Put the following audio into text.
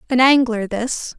An angler, this.